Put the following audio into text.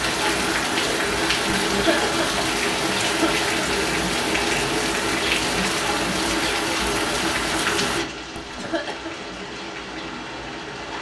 (no speech)